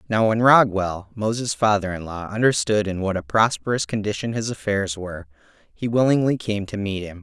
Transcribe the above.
Now when Raguel, Moses' father-in-law, understood in what a prosperous condition his affairs were, he willingly came to meet him,